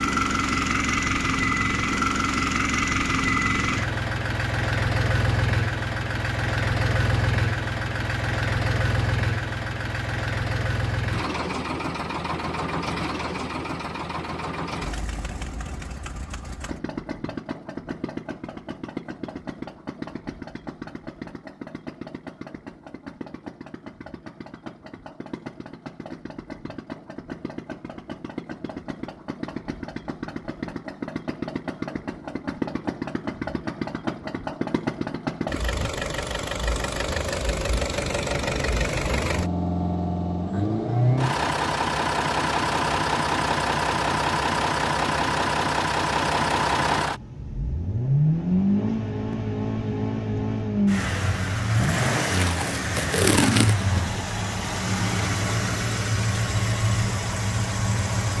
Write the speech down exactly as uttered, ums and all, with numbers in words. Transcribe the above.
(no speech)